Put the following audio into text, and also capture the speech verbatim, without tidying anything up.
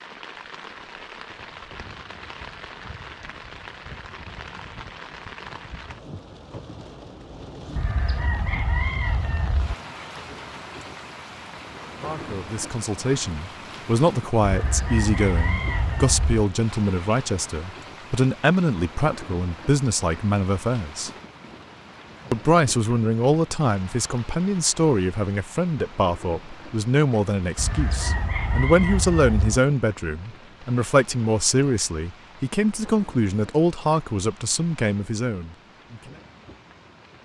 Of this consultation was not the quiet, easygoing, gossipy old gentleman of Wrychester, but an eminently practical and businesslike man of affairs. But Bryce was wondering all the time if his companion's story of having a friend at Barthorpe was no more than an excuse, and when he was alone in his own bedroom, and reflecting more seriously, he came to the conclusion that old Harker was up to some game of his own.